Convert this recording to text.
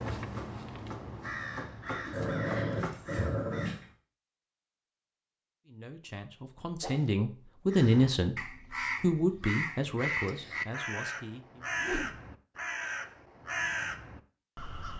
No chance of contending with an innocent who would be as reckless as was he himself.